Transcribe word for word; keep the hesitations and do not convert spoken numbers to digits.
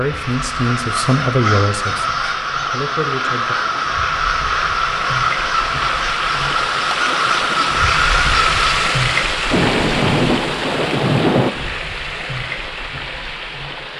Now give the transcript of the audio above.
very faint stains of some other yellow substance, a liquid which had